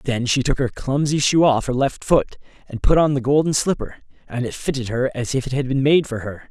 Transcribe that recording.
Then she took her clumsy shoe off her left foot and put on the golden slipper, and it fitted her as if it had been made for her.